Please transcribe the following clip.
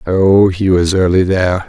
Oh, he was early there.